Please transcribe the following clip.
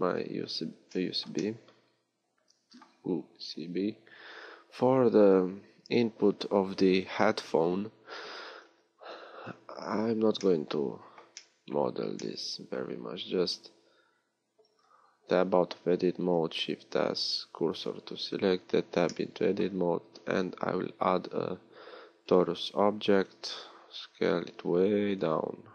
my USB for the input of the headphone. I'm not going to model this very much, just tab out of edit mode, shift S, cursor to select it, tab into edit mode, and I will add a torus object, scale it way down.